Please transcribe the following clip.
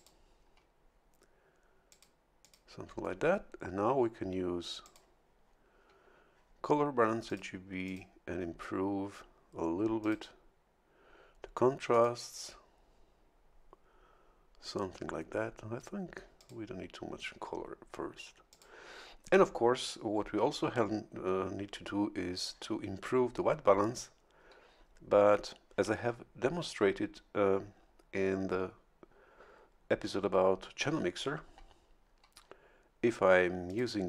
Something like that. And now we can use color balance RGB and improve a little bit the contrasts. Something like that. I think we don't need too much color at first. And of course, what we also need to do is to improve the white balance. But as I have demonstrated in the episode about Channel Mixer, if I'm using